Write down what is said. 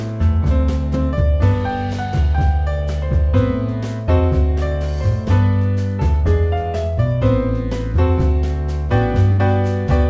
(no speech)